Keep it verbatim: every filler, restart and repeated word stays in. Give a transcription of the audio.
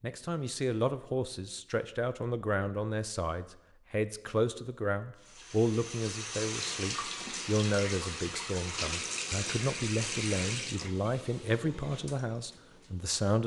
Next time you see a lot of horses stretched out on the ground on their sides, heads close to the ground, all looking as if they were asleep, you'll know there's a big storm coming. I could not be left alone with life in every part of the house and the sound